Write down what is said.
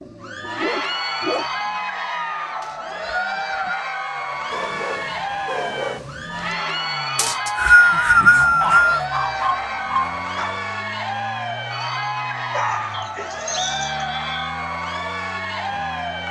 (no speech)